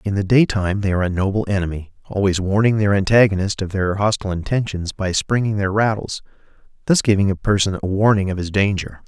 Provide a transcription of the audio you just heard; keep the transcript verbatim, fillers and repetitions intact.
In the daytime, they are a noble enemy, always warning their antagonist of their hostile intentions by springing their rattles, thus giving a person a warning of his danger.